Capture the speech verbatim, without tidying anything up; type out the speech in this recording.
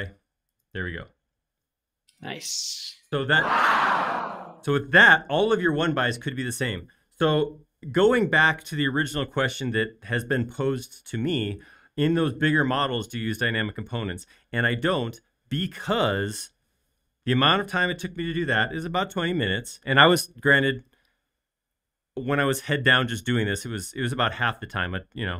Okay. There we go. Nice. So that, wow. So with that, all of your one buys could be the same. So going back to the original question that has been posed to me, in those bigger models, do you use dynamic components? And I don't, because the amount of time it took me to do that is about twenty minutes. And I was, granted, when I was head down just doing this, it was it was about half the time. You know,